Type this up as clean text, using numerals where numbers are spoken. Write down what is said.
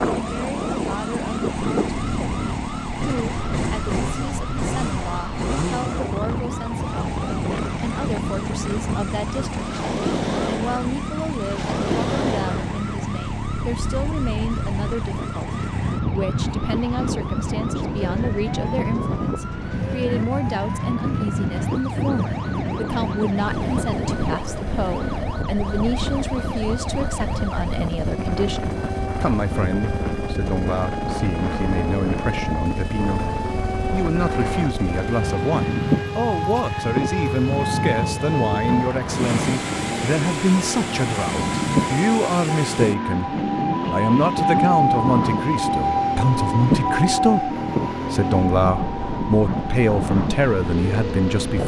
married the daughter of the Count who, at the decease of his son-in-law, held the Borgo San Sepolcro and other fortresses of that district. And while Niccolo lived and governed them in his name, there still remained another difficulty, which, depending on circumstances beyond the reach of their influence, created more doubts and uneasiness than the former. The Count would not consent to pass the Po, and the Venetians refused to accept him on any other condition. "Come, my friend," said Danglars, seeing he made no impression on Peppino. "You will not refuse me a glass of wine." "Oh, water is even more scarce than wine, Your Excellency. There has been such a drought." "You are mistaken. I am not the Count of Monte Cristo." "Count of Monte Cristo?" said Danglars, more pale from terror than he had been just before.